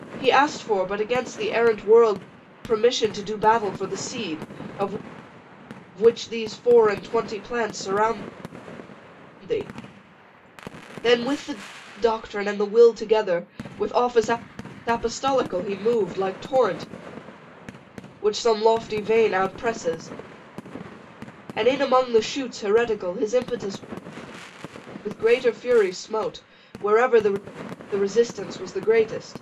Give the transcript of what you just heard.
He asked for, but against the errant world, permission to do battle for the seed, of which these 24 plants surround thee. Then with the doctrine and the will together, with office apostolical he moved, like torrent, which some lofty vein outpresses. And in among the shoots heretical, his impetus with greater fury smote, wherever the resistance was the greatest.